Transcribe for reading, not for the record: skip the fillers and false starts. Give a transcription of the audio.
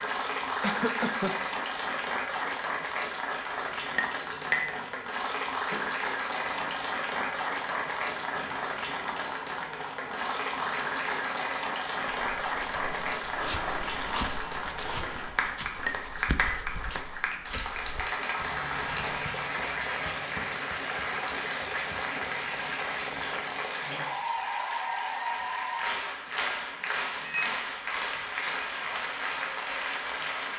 (no speech)